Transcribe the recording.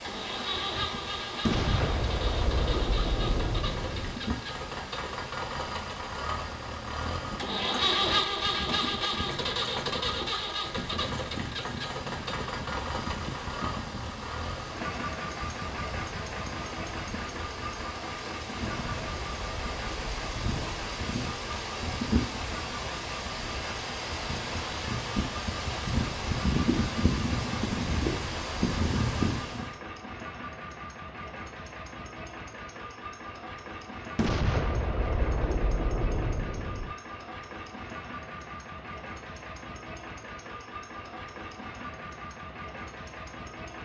(no speech)